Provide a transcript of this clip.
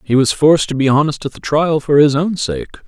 He was forced to be honest at the trial for his own sake.